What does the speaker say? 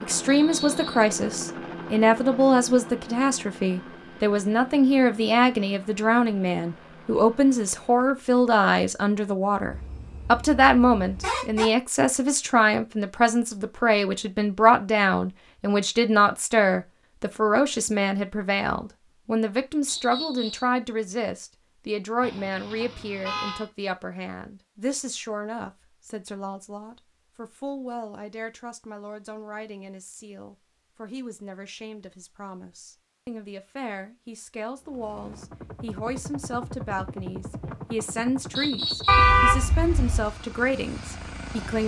Extreme as was the crisis, inevitable as was the catastrophe, there was nothing here of the agony of the drowning man, who opens his horror-filled eyes under the water. Up to that moment, in the excess of his triumph in the presence of the prey which had been brought down, and which did not stir, the ferocious man had prevailed. When the victim struggled and tried to resist, the adroit man reappeared and took the upper hand. "This is sure enough," said Sir Launcelot, "for full well I dare trust my lord's own writing and his seal, for he was never shamed of his promise." Of the affair, he scales the walls, he hoists himself to balconies, he ascends trees, he suspends himself to gratings, he clings